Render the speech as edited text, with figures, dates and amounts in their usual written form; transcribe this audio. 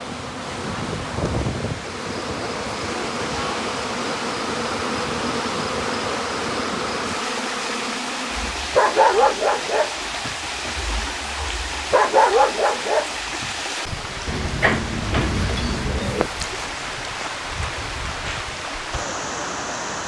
(no speech)